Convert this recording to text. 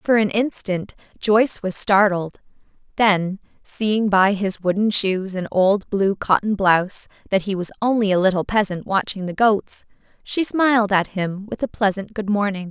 For an instant, Joyce was startled. Then, seeing by his wooden shoes and old blue cotton blouse that he was only a little peasant watching the goats, she smiled at him with a pleasant good morning.